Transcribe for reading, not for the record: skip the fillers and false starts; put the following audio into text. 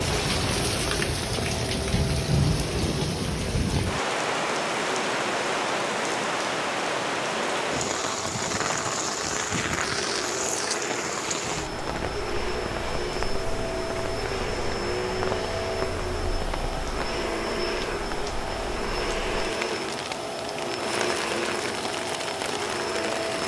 (no speech)